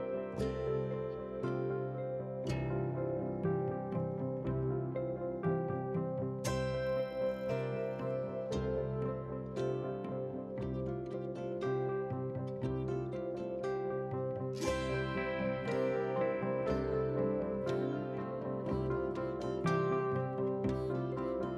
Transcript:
(no speech)